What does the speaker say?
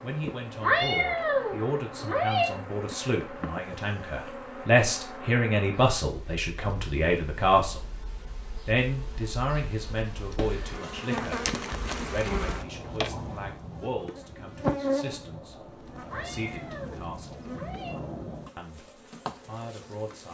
When he went on board, he ordered some hands on board a sloop lying at anchor, lest, hearing any bustle, they should come to the aid of the castle. Then, desiring his men to avoid too much liquor, and be ready when he should hoist the flag from the walls to come to his assistance, proceeded to the castle, and fired a broadside.